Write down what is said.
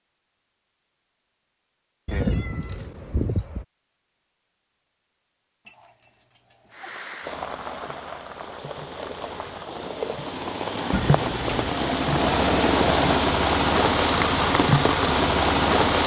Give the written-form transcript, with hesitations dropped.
Yeah.